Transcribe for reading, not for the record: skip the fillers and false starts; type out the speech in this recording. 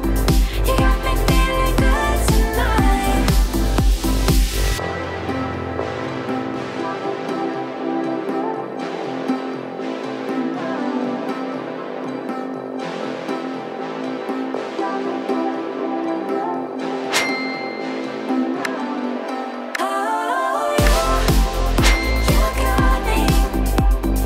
(no speech)